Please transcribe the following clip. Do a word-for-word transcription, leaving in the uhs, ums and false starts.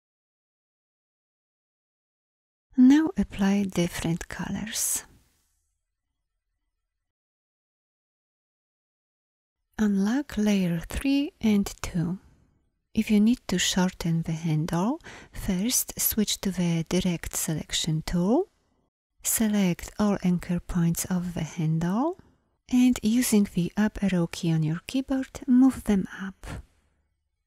Now apply different colors. Unlock layer three and two. If you need to shorten the handle, first switch to the Direct Selection tool, select all anchor points of the handle, and using the up arrow key on your keyboard, move them up.